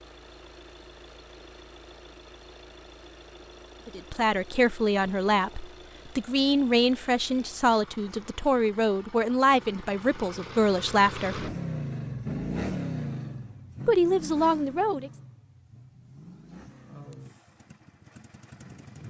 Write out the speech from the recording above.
It did clatter carefully on her lap. The green, rain-freshened solitudes of the Tory Road were enlivened by ripples of girlish laughter. "But he lives along the road."